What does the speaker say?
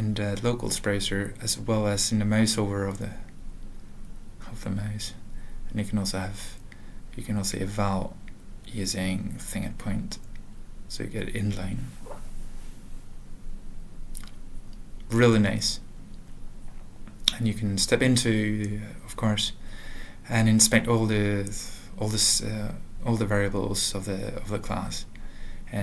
and local spracer, as well as in the mouse over of the mouse. And you can also eval using thing at point, so you get inline. Really nice. And you can step into, of course, and inspect all the variables of the class.